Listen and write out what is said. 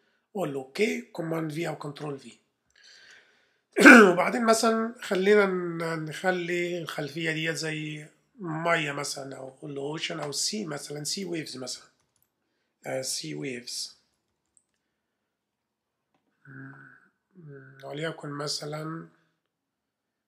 اقول له اوكي كوماند في او كنترول في. وبعدين مثلا خلينا نخلي الخلفيه ديت زي ميه مثلا، او اقول له اوشن او سي مثلا، سي ويفز مثلا، سي ويفز، وليكن مثلا